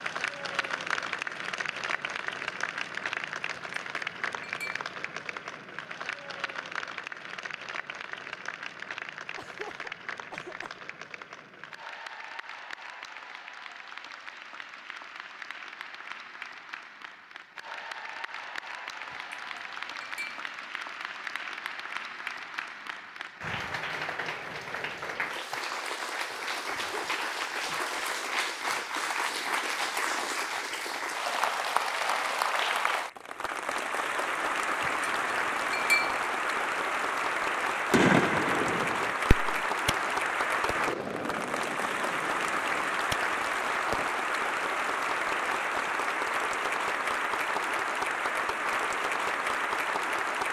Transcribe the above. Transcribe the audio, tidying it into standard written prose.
(no speech)